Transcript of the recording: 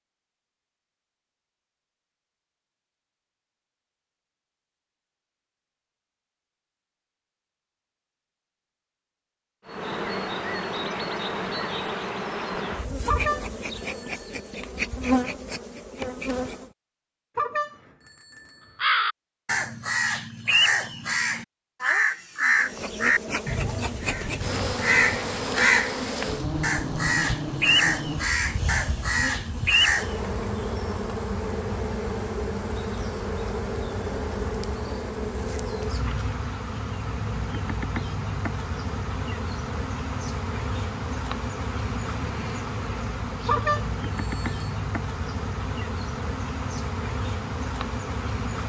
(no speech)